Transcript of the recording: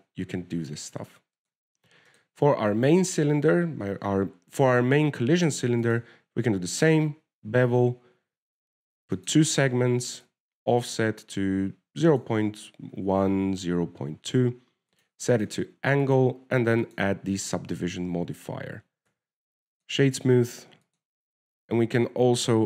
you can do this stuff. For our main cylinder, for our main collision cylinder, we can do the same. Bevel, put 2 segments, offset to 0.1, 0.2, set it to angle, and then add the subdivision modifier. Shade smooth, and we can also